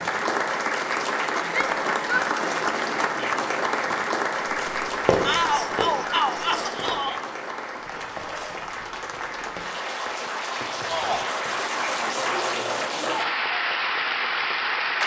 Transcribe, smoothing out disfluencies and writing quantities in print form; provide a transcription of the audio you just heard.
(no speech)